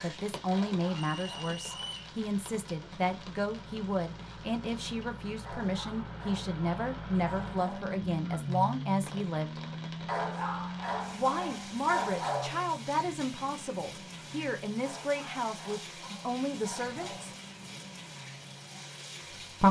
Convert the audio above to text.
But this only made matters worse. He insisted that go he would, and if she refused permission, he should never love her again as long as he lived. Why, Margaret, child, that is impossible. Here in this great house with only the servants?